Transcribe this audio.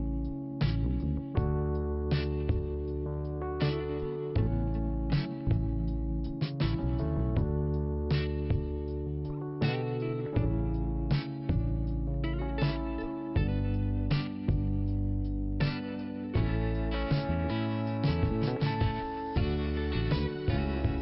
(no speech)